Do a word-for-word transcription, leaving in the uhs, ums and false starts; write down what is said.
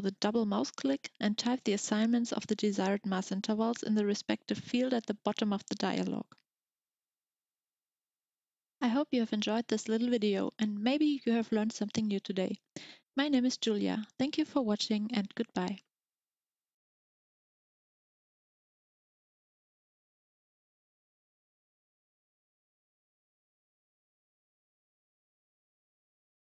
the double mouse click and type the assignments of the desired mass intervals in the respective field at the bottom of the dialog. I hope you have enjoyed this little video and maybe you have learned something new today. My name is Julia. Thank you for watching and goodbye.